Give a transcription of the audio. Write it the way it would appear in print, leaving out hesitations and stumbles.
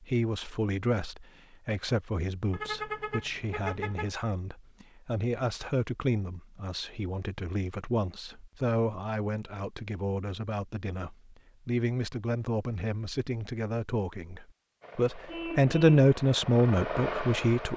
He was fully dressed, except for his boots, which he had in his hand, and he asked her to clean them, as he wanted to leave at once. So I went out to give orders about the dinner, leaving Mr. Glenthorpe and him sitting together talking, but entered a note in a small notebook which he took